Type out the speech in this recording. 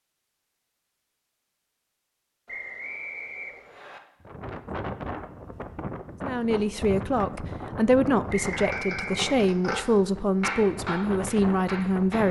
It's now nearly 3 o'clock, and they would not be subjected to the shame which falls upon sportsmen who are seen riding home very